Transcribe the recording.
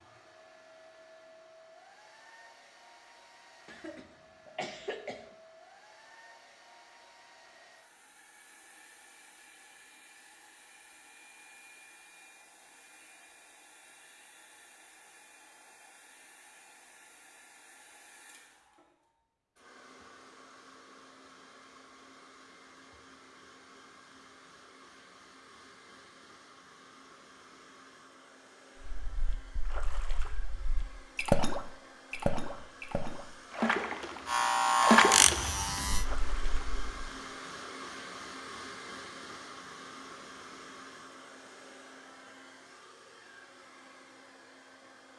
(no speech)